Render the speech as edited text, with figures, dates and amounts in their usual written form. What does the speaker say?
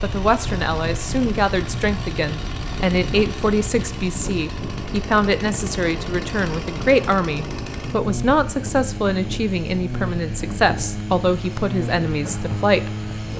But the Western allies soon gathered strength again, and in 846 BC he found it necessary to return with a great army, but was not successful in achieving any permanent success, although he put his enemies to flight.